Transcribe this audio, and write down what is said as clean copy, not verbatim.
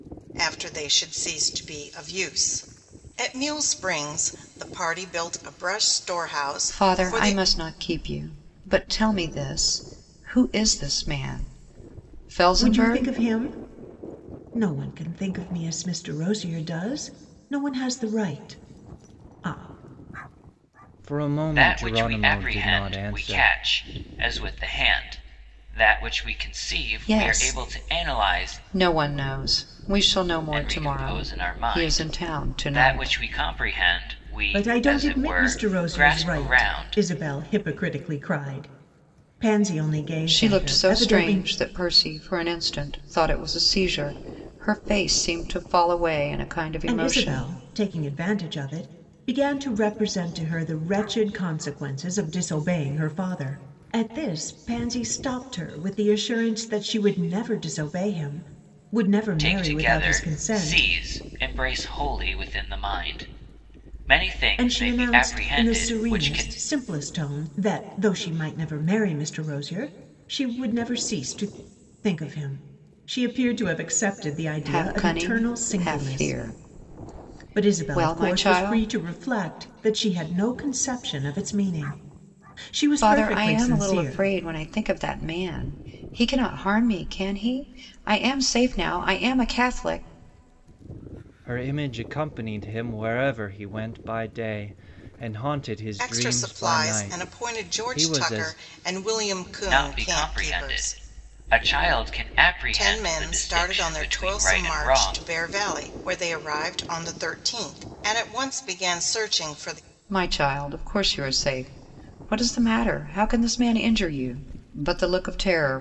after they should cease to be of use. At Mule Springs the party built a brush storehouse. Father, I must not keep you, but tell me this. Who is this man? Felsenburgh? Would you think of him? No one can think of me as Mr. Rosier does. No one has the right. For a moment, that which we apprehend, we catch, as with the hand. That which we conceive, we are able to analyze. No one knows. We shall know more tomorrow. In our mind. He is in town tonight. That which we comprehend, we, but I don't admit Mr. Rosier's right, around. Isabel hypocritically cried. Pansy only gazed. She looked so strange that Percy, for an instant, thought it was a seizure. Her face seemed to fall away in a kind of emotion. And Isabel, taking advantage of it, began to represent to her the wretched consequences of disobeying her father. At this, Pansy stopped her with the assurance that she would never disobey him, would never marry without his consent. Seize, embrace wholly within the mind. Many things may be apprehended, in the serenest, simplest tone, that, though she might never marry Mr. Rosier, she would never cease to think of him. She appeared to have accepted the idea of eternal singleness. Half fear. But Isabel, of course, was free to reflect that she had no conception of its meaning. She was perfectly sincere. Father, I am a little afraid when I think of that man. He cannot harm me, can he? I am safe now. I am a Catholic. Her image accompanied him wherever he went by day, and haunted his dreams by night. Extra supplies and appointed George Tucker and William Coon campkeepers. A child can apprehend 10 men started on their toilsome march to Bear Valley, where they arrived on the 13th, and at once began searching for the... My child, of course you are safe. What is the matter? How can this man injure you? But the look of terror